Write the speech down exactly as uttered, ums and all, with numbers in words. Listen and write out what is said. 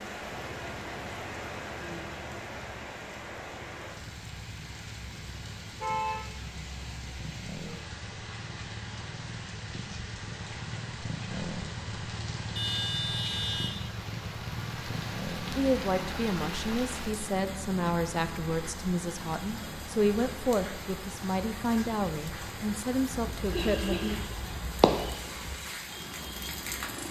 He would like to be a machinist, he said some hours afterwards to Missus Houghton. So he went forth with this mighty fine dowry, and set himself to equip what he